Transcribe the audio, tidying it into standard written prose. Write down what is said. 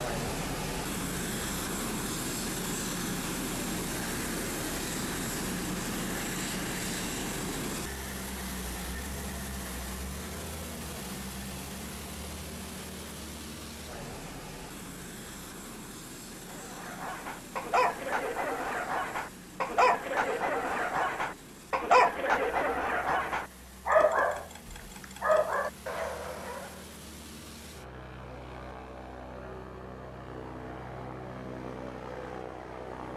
(no speech)